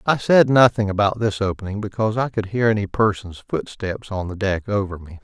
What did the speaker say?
I said nothing about this opening because I could hear any person's footsteps on the deck over me.